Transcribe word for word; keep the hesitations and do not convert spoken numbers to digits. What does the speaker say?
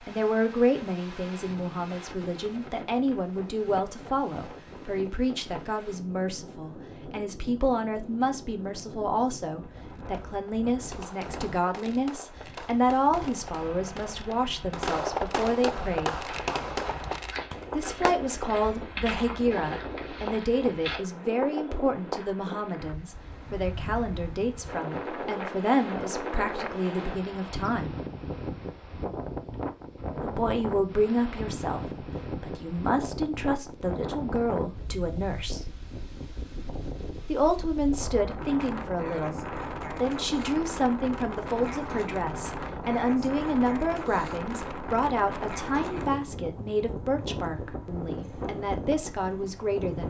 There were a great many things in Mohammed's religion that anyone would do well to follow, for he preached that God was merciful, and his people on earth must be merciful also, that cleanliness was next to godliness, and that all his followers must wash themselves before they prayed. This flight was called the Hegira, and the date of it is very important to the Mohammedans, for their calendar dates from it, and for them is practically the beginning of time. The boy you will bring up yourself, but you must entrust the little girl to a nurse. The old woman stood thinking for a little. Then she drew something from the folds of her dress, and undoing a number of wrappings, brought out a tiny basket made of birch bark only, and that this god was greater than